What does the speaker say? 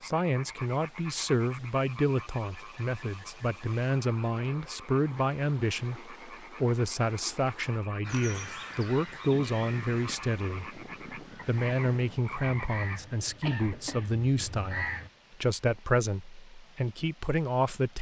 Science cannot be served by dilettante methods, but demands a mind spurred by ambition or the satisfaction of ideals. The work goes on very steadily. The men are making crampons and ski boots of the new style, just at present, and keep putting off the